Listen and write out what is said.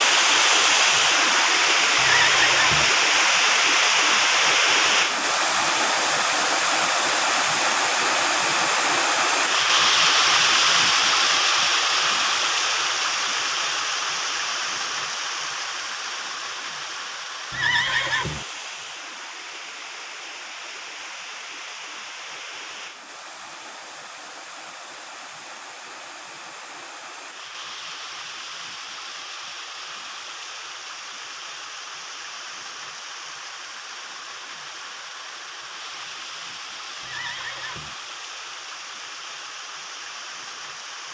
(no speech)